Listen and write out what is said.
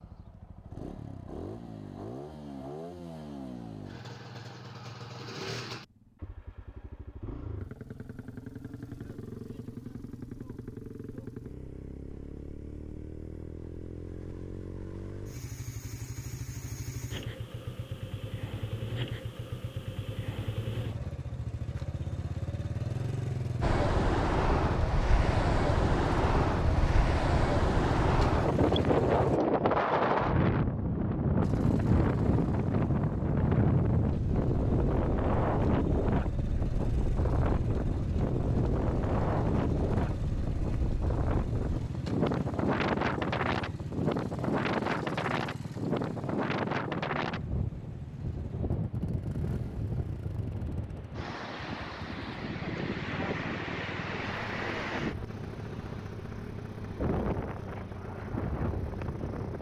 (no speech)